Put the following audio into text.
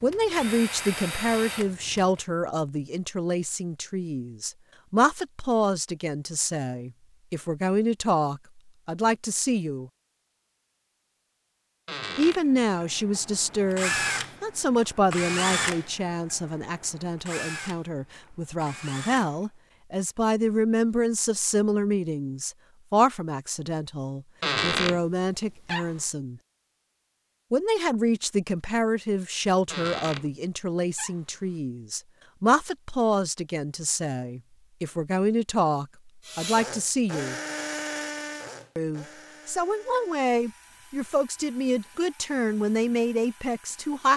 When they had reached the comparative shelter of the interlacing trees, Moffat paused again to say, "If we're going to talk, I'd like to see you." Even now she was disturbed, not so much by the unlikely chance of an accidental encounter with Ralph Marvell, as by the remembrance of similar meetings, far from accidental, with the romantic Aronson. When they had reached the comparative shelter of the interlacing trees, Moffat paused again to say, "If we're going to talk, I'd like to see you." So in one way, your folks did me a good turn when they made Apex too hot.